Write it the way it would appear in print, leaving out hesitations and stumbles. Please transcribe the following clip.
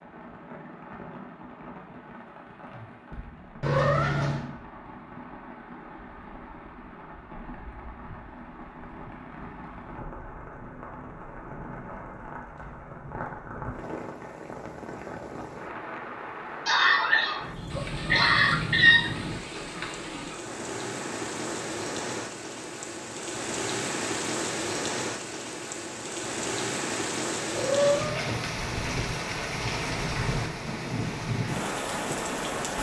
(no speech)